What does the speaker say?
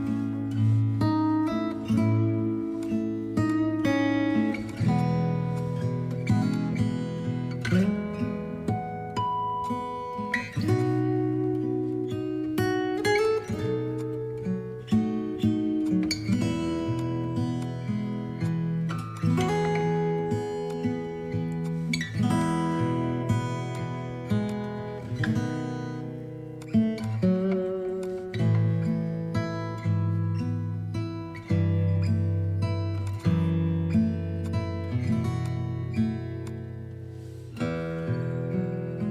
(no speech)